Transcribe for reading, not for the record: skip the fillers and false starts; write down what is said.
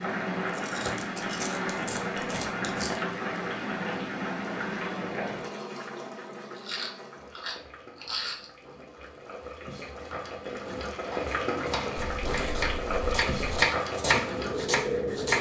(no speech)